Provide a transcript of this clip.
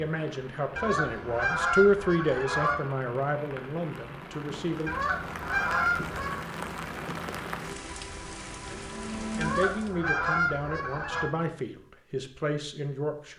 Imagined how pleasant it was 2 or 3 days after my arrival in London to receive and begging me to come down at once to Byfield, his place in Yorkshire.